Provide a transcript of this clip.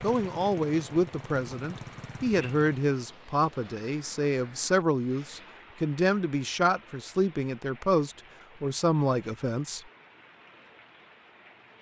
Going always with the president, he had heard his Papa Day say of several youths condemned to be shot for sleeping at their post or some like offense.